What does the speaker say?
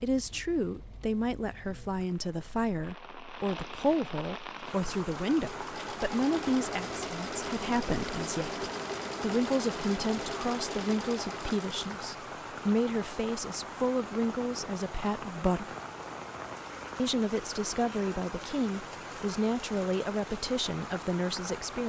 It is true they might let her fly into the fire, or the coal hole, or through the window, but none of these accidents had happened as yet. The wrinkles of contempt crossed the wrinkles of peevishness, and made her face as full of wrinkles as a pat of butter. The occasion of its discovery by the king was naturally a repetition of the nurse's experience.